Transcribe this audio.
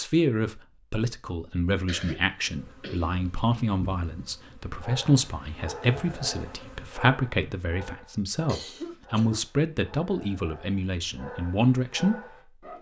sphere of political and revolutionary action, relying partly on violence, the professional spy has every facility to fabricate the very facts themselves, and will spread the double evil of emulation in one direction